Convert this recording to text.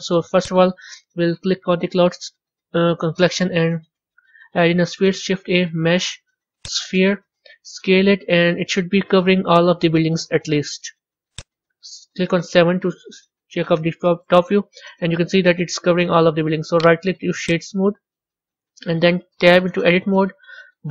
So first of all, we'll click on the cloud collection and add in a sphere. Shift A, mesh, sphere, scale it, and it should be covering all of the buildings at least. Click on 7 to check up the top view, and you can see that it's covering all of the buildings. So right click to shade smooth, and then tab into edit mode,